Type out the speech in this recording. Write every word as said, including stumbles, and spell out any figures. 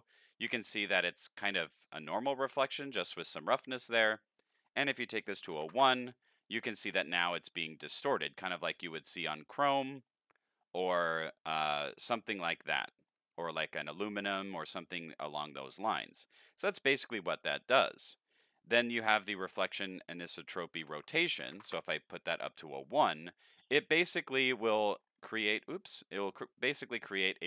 You can see that it's kind of a normal reflection, just with some roughness there. And if you take this to a one, you can see that now it's being distorted, kind of like you would see on chrome or uh, something like that, or like an aluminum or something along those lines. So that's basically what that does. Then you have the reflection anisotropy rotation. So if I put that up to a one, it basically will create, oops, it will cr basically create a